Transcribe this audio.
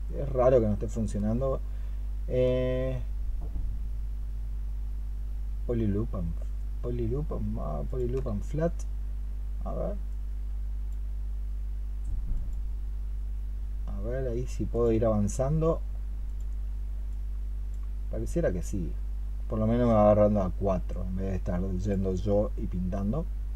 Es raro que no esté funcionando. Polyloop and flat. A ver ahí si puedo ir avanzando. Pareciera que sí. Por lo menos me va agarrando a 4 en vez de estar yendo yo y pintando.